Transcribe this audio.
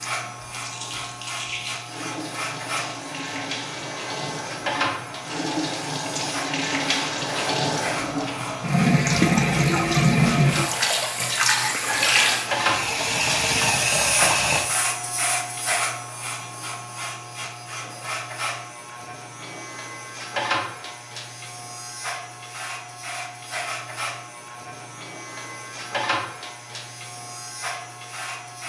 (no speech)